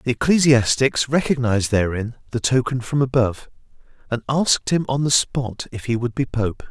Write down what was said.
The ecclesiastics recognized therein the token from above, and asked him on the spot if he would be pope.